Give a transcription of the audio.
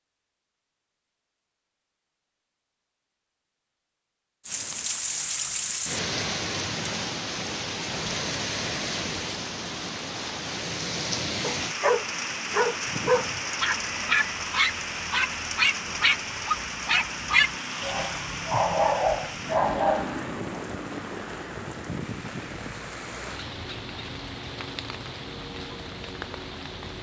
(no speech)